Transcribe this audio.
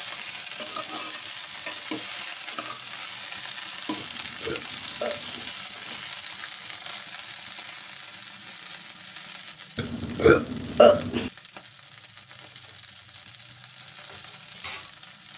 (no speech)